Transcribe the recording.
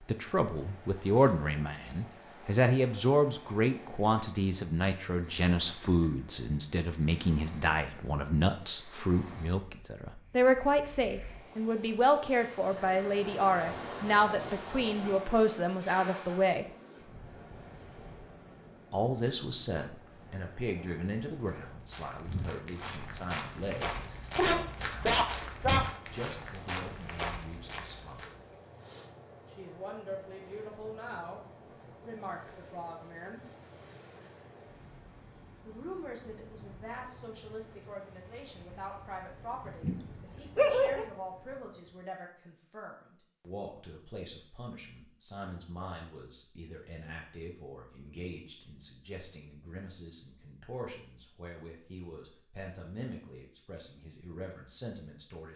The trouble with the ordinary man is that he absorbs great quantities of nitrogenous foods instead of making his diet one of nuts, fruit, milk, etc. They were quite safe, and would be well cared for by Lady Aurex, now that the queen who opposed them was out of the way. All this was said, and a pig driven into the ground, sliding hurriedly from Simon's legs. Just as the old man reached the spot. "She's wonderfully beautiful now," remarked the Frogman. The rumor said it was a vast socialistic organization without private property, and equal sharing of all privileges were never confirmed. Walk to the place of punishment. Simon's mind was either inactive or engaged in suggesting the grimaces and contortions wherewith he was pantomimically expressing his irreverent sentiments toward